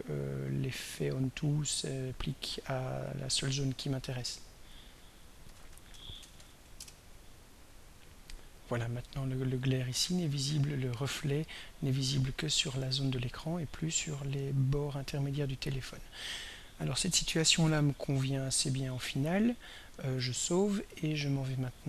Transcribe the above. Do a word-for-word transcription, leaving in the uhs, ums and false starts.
euh, l'effet onTo s'applique à la seule zone qui m'intéresse. Voilà, maintenant le, le glaire ici n'est visible, le reflet n'est visible que sur la zone de l'écran et plus sur les bords intermédiaires du téléphone. Alors cette situation-là me convient assez bien en finale, euh, je sauve et je m'en vais maintenant